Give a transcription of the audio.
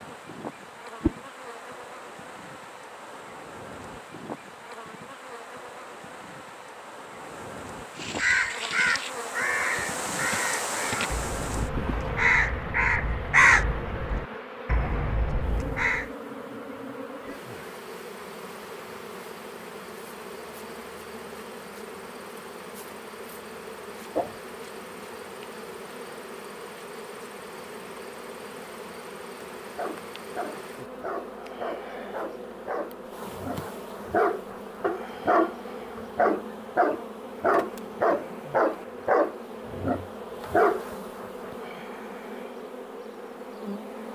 (no speech)